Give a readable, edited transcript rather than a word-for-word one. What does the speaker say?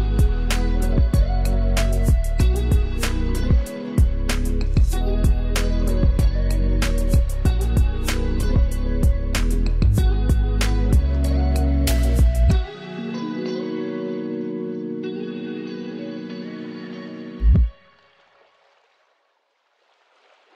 (no speech)